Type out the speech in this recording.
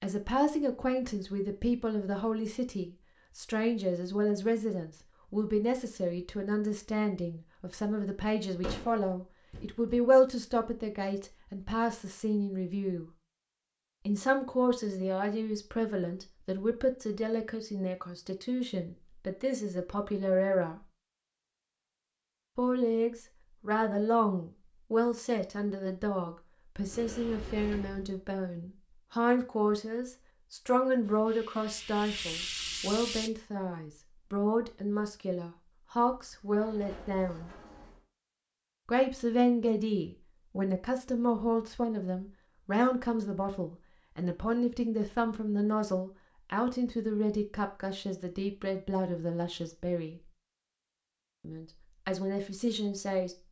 As a passing acquaintance with the people of the Holy City, strangers as well as residents will be necessary to an understanding of some of the pages which follow, it will be well to stop at the gate and pass the scene in review. In some quarters the idea is prevalent that Whippets are delicate in their constitution, but this is a popular error. Fore legs rather long, well set under the dog, possessing a fair amount of bone. Hind quarters strong and broad across stifle, well bent thighs, broad and muscular, hocks well let down. Grapes of Engaddi. When a customer halts one of them, round comes the bottle, and upon lifting the thumb from the nozzle, out into the ready cup gushes the deep red blood of the luscious berry. As when a physician says,